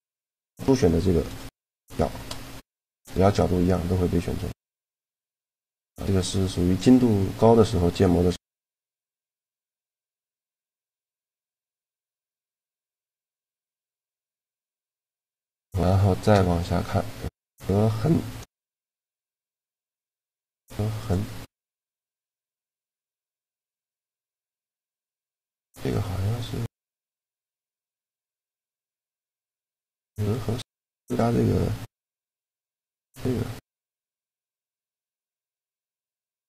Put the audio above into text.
初选的这个角，只要角度一样都会被选中。这个是属于精度高的时候建模的时候。然后再往下看，隔横，这个好像是隔横加这个。